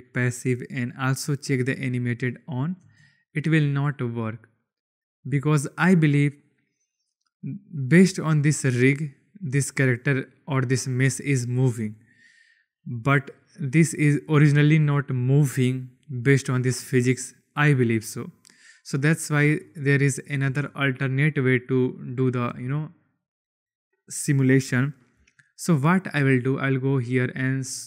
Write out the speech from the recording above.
passive and also check the animated on, it will not work. Because I believe based on this rig, this character or this mesh is moving, but this is originally not moving based on this physics, I believe so. So that's why there is another alternate way to do the simulation. So what I will do, I'll go here and